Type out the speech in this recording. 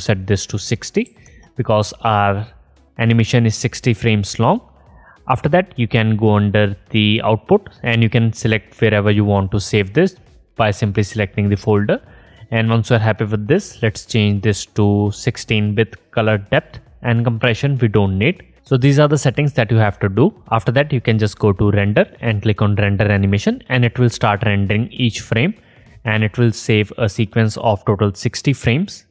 set this to 60 because our animation is 60 frames long. After that, you can go under the output and you can select wherever you want to save this by simply selecting the folder. And once you're happy with this, let's change this to 16 with color depth, and compression we don't need. So these are the settings that you have to do. After that, you can just go to render and click on render animation, and it will start rendering each frame, and it will save a sequence of total 60 frames.